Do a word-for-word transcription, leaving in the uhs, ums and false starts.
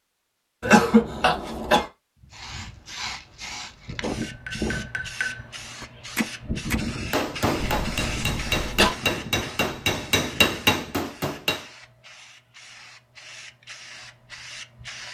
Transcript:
(no speech)